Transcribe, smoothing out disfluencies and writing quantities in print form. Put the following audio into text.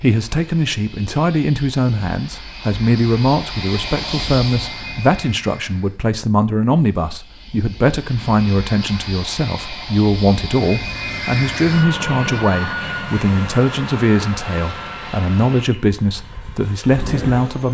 He has taken the sheep entirely into his own hands, has merely remarked with a respectful firmness, "That instruction would place them under an omnibus. You had better confine your attention to yourself, you will want it all," and has driven his charge away with an intelligence of ears and tail, and a knowledge of business that has left his lout of a